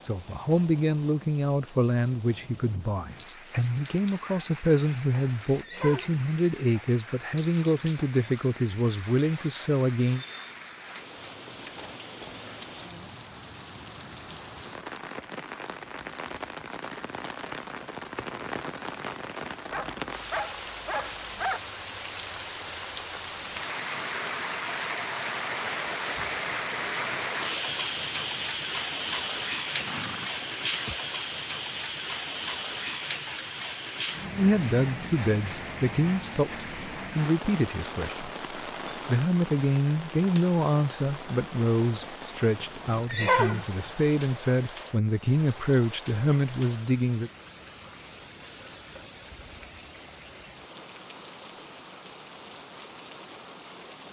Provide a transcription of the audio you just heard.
So Pahom began looking out for land which he could buy, and he came across a peasant who had bought 1,300 acres, but having got into difficulties was willing to sell again. He had dug 2 beds. The king stopped and repeated his questions. The hermit again gave no answer, but rose, stretched out his hand to the spade, and said. When the king approached, the hermit was digging the